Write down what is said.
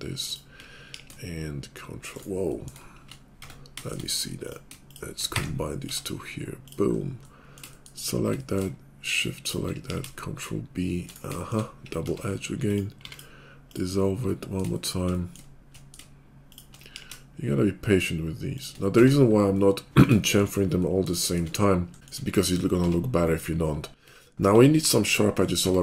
this and control. Whoa, let me see that. Let's combine these two here. Boom. Select that, shift select that, control B. Double edge again. Dissolve it one more time. You gotta be patient with these. Now the reason why I'm not chamfering them all at the same time is because it's gonna look better if you don't. Now we need some sharp edges all